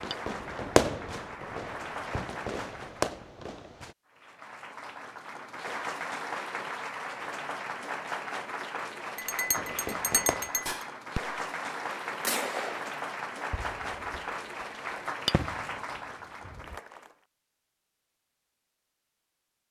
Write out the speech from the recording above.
(no speech)